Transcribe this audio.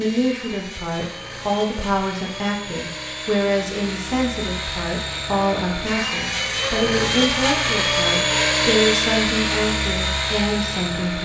the nutritive part, all the powers are active, whereas in the sensitive part, all are passive. But in the intellectual part, there is something active and something passive.